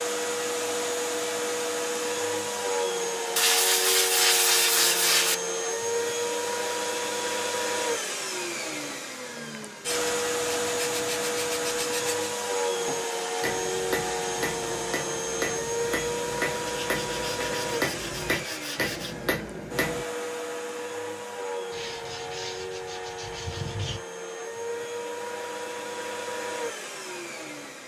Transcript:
(no speech)